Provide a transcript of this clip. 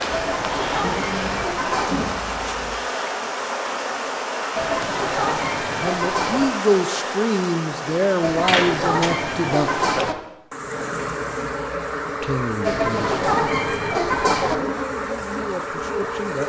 And the eagle screams they're wise enough to duck. King the King. Give me a prescription that